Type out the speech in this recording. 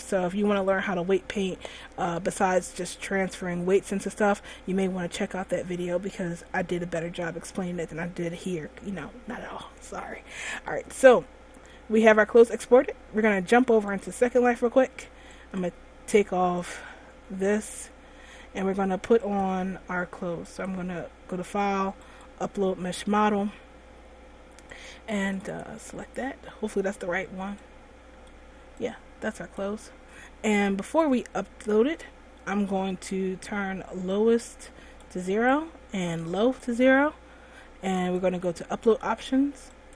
So if you want to learn how to weight paint besides just transferring weights into stuff, you may want to check out that video, because I did a better job explaining it than I did here. You know, not at all. Sorry. Alright, so we have our clothes exported. We're going to jump over into Second Life real quick. I'm going to take off this, and we're going to put on our clothes. So I'm going to go to File, Upload Mesh Model, and select that. Hopefully that's the right one. Yeah, that's our clothes. And before we upload it, I'm going to turn lowest to 0 and low to 0, and we're going to go to Upload Options,